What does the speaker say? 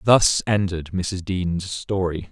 Thus ended Mrs. Dean's story.